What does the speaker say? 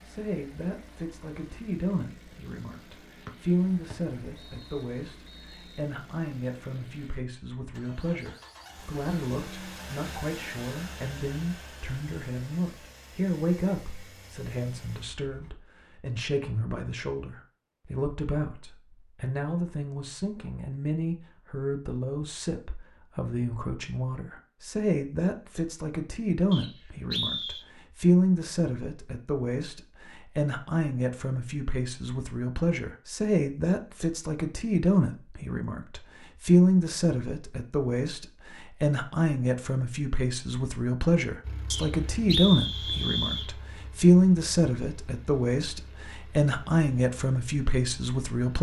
"Say, that fits like a T, don't it?" he remarked, feeling the set of it at the waist and eyeing it from a few paces with real pleasure. The latter looked, not quite sure, and then turned her head and looked. "Here, wake up," said Hansen, disturbed, and shaking her by the shoulder. He looked about, and now the thing was sinking, and Minnie heard the low sip of the encroaching water. "Say, that fits like a T, don't it?" he remarked, feeling the set of it at the waist and eyeing it from a few paces with real pleasure. "Say, that fits like a T, don't it?" he remarked, feeling the set of it at the waist and eyeing it from a few paces with real pleasure. "It's like a T, don't it?" he remarked, feeling the set of it at the waist and eyeing it from a few paces with real pleasure.